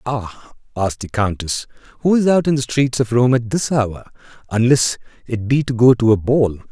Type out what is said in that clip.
"Ah," asked the Countess, "who is out in the streets of Rome at this hour, unless it be to go to a ball?